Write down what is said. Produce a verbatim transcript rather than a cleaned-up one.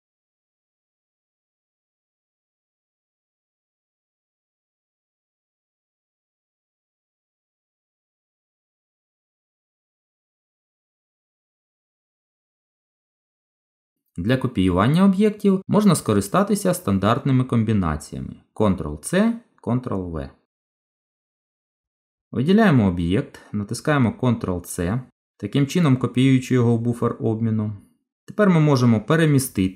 Для копіювання об'єктів можна скористатися стандартними комбінаціями контрол-С, контрол-В. Виділяємо об'єкт, натискаємо контрол-С, таким чином копіюючи його в буфер обміну. Тепер ми можемо перемістити